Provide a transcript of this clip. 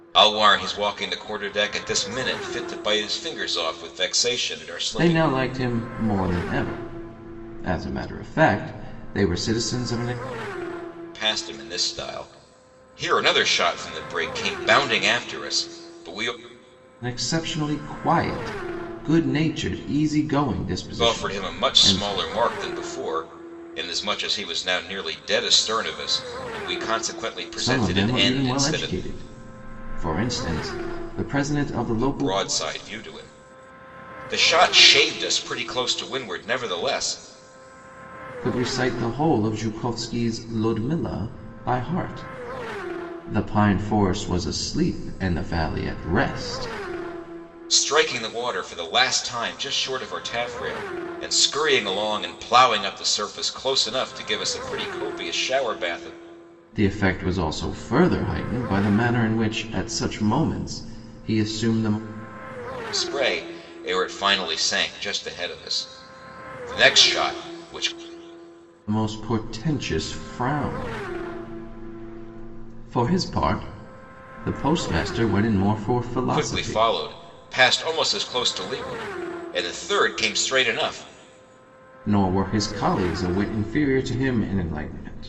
I'll warrant he's walking the quarterdeck at this minute, fit to bite his fingers off with vexation at our slipping. They now liked him more than ever. As a matter of fact, they were citizens of an... Past him in this style. Here, another shot from the brig came bounding after us, but we... An exceptionally quiet, good-natured, easy-going disposition. Offered him a much smaller mark than before, inasmuch as he was now nearly dead astern of us, and we consequently presented an end instead of... For instance, the president of the local... broadside view to him. The shot shaved us pretty close to windward, nevertheless. Could recite the whole of Zhukovsky's Ludmilla by heart. The pine forest was asleep and the valley at rest. Striking the water for the last time just short of our taffrail, and scurrying along and plowing up the surface close enough to give us a pretty copious shower bath of... The effect was also further heightened by the manner in which, at such moments, he assumed the spray ere it finally sank just ahead of us. The next shot, which... the most portentous frown. For his part, the postmaster went in more for philosophy. Quickly followed, passed almost as close to leeward, and the third came straight enough. Nor were his colleagues a whit inferior to him in enlightenment.